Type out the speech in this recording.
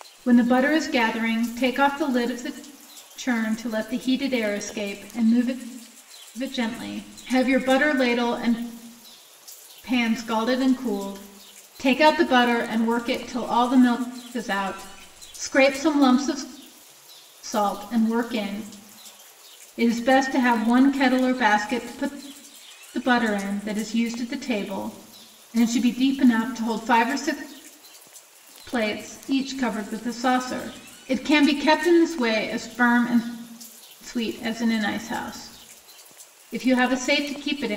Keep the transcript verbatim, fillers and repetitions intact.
When the butter is gathering, take off the lid of the churn to let the heated air escape and move it, move it gently. Have your butter ladle and pan scalded and cooled. Take out the butter and work it till all the milk is out. Scrape some lumps of salt and work in. It is best to have one kettle or basket to put the butter in that is used at the table, and it should be deep enough to hold five or six plates, each covered with a saucer. It can be kept in this way as firm and sweet as in an ice house. If you have a safe to keep it in,